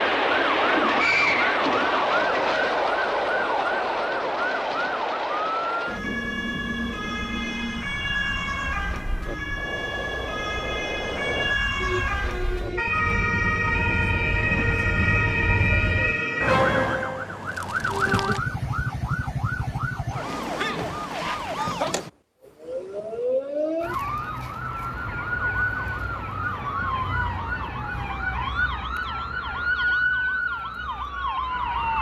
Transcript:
(no speech)